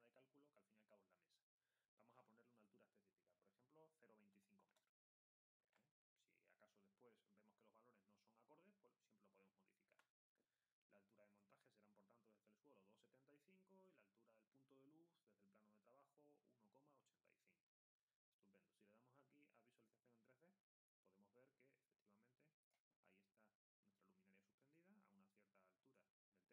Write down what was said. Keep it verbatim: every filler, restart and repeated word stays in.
de cálculo, que al fin y al cabo es la mesa. Vamos a ponerle una altura específica, por ejemplo, cero coma veinticinco metros. ¿Eh? Si acaso después vemos que los valores no son acordes, pues siempre lo podemos modificar. La altura de montaje serán, por tanto, desde el suelo dos coma setenta y cinco y la altura del punto de luz desde el plano de trabajo uno coma ochenta y cinco. Estupendo. Si le damos aquí a visualización en tres D, podemos ver que efectivamente ahí está nuestra luminaria suspendida a una cierta altura del techo.